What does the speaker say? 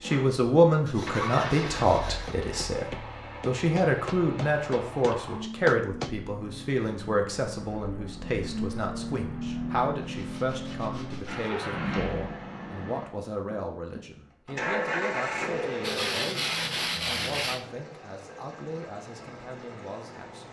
She was a woman who could not be taught, it is said, though she had a crude natural force which carried with people whose feelings were accessible and whose taste was not squeamish. How did she first come to the caves of Kor, and what was her real religion? He appeared to be about 30 years of age, and was, I think, as ugly as his companion was handsome.